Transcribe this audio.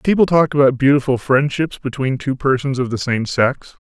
People talk about beautiful friendships between two persons of the same sex.